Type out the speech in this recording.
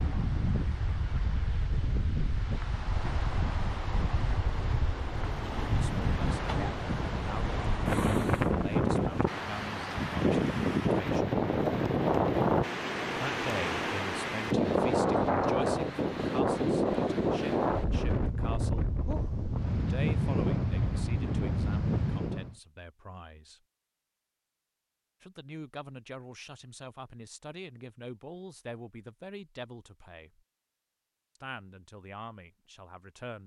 Should the new Governor-General shut himself up in his study and give no balls, there will be the very devil to pay. Stand until the army shall have returned